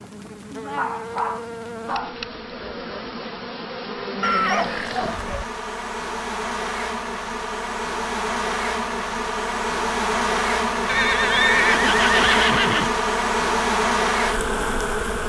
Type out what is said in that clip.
(no speech)